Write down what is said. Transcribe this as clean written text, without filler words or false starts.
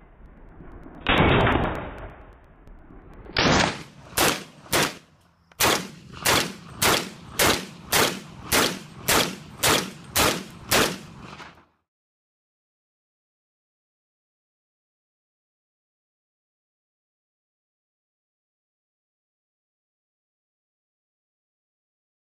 (no speech)